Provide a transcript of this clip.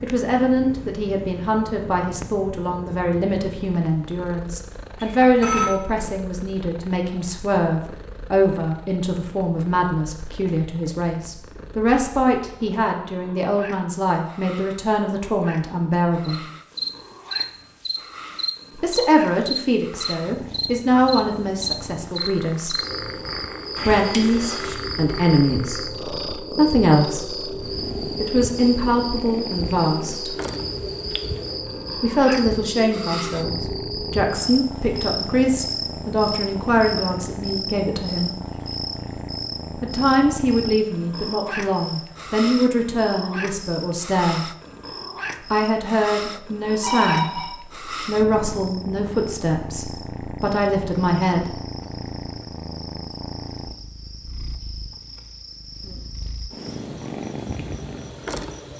It was evident that he had been hunted by his thought along the very limit of human endurance, and very little more pressing was needed to make him swerve over into the form of madness peculiar to his race. The respite he had during the old man's life made the return of the torment unbearable. Mr. Everett of Felixstowe is now one of the most successful breeders. Friends and enemies. Nothing else. It was impalpable and vast. We felt a little ashamed of ourselves. Jackson picked up the quiz, and after an inquiring glance at me, gave it to him. At times he would leave me, but not for long. Then he would return and whisper or stare. I had heard no sound, no rustle, no footsteps, but I lifted my head.